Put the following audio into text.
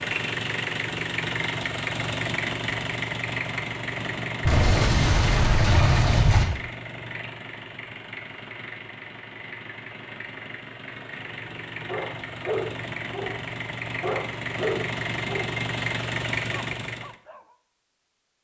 (no speech)